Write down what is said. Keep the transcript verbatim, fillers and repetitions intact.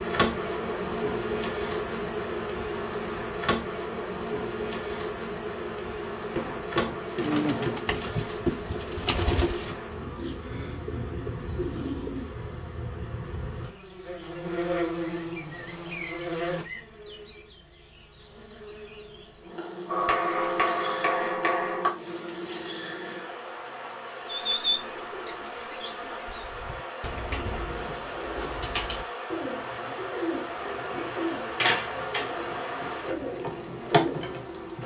(no speech)